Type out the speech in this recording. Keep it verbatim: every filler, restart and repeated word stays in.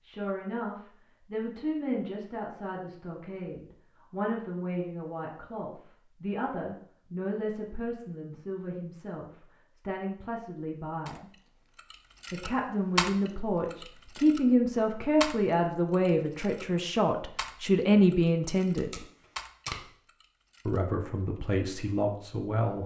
Sure enough, there were two men just outside the stockade, one of them waving a white cloth, the other, no less a person than Silver himself, standing placidly by. The captain was in the porch, keeping himself carefully out of the way of a treacherous shot, should any be intended. Forever from the place he loved so well,